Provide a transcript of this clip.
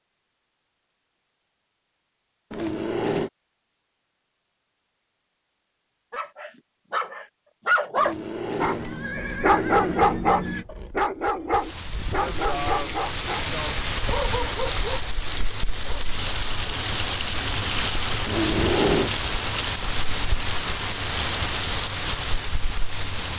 (no speech)